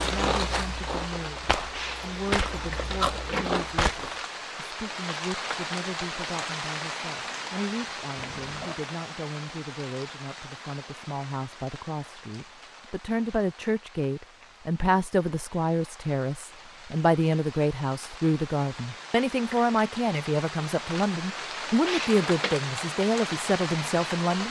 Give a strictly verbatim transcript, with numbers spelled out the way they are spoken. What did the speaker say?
Now the attempt had been made, and words had been forced to his lips, speaking of which would never be forgotten by herself. When he reached Arlington, he did not go in through the village and up to the front of the small house by the cross street, but turned by the church gate and passed over the squire's terrace, and by the end of the great house through the garden. Anything for him I can if he ever comes up to London. Wouldn't it be a good thing, Missus Dale, if he settled himself in London?